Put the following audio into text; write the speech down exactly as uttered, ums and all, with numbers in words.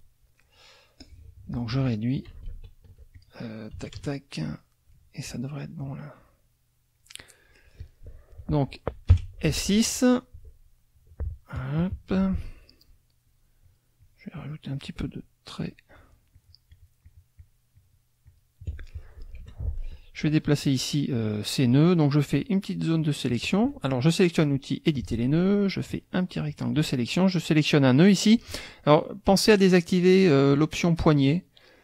Donc je réduis, euh, tac tac, et ça devrait être bon là. Donc F six, hop, je vais rajouter un petit peu de traits. Je vais déplacer ici euh, ces nœuds, donc je fais une petite zone de sélection. Alors je sélectionne l'outil éditer les nœuds, je fais un petit rectangle de sélection, je sélectionne un nœud ici. Alors pensez à désactiver euh, l'option poignée,